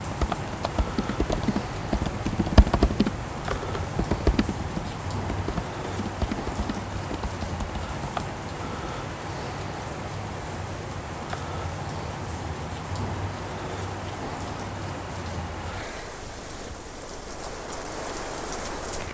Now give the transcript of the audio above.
(no speech)